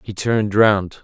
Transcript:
He turned round.